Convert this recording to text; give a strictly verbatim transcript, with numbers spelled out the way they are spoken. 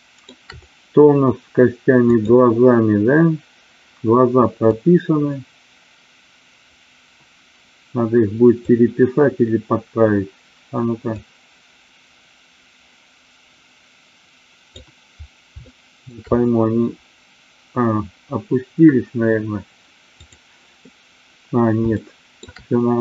Что у нас с костями, глазами, да? Глаза прописаны. Надо их будет переписать или подправить. А ну-ка. Не пойму, они а, опустились, наверное. А, нет. Все нормально.